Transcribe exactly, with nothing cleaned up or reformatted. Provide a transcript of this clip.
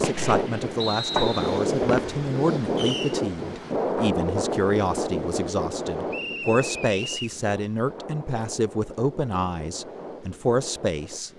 excitement of the last twelve hours had left him inordinately fatigued. Even his curiosity was exhausted. For a space he sat inert and passive with open eyes, and for a space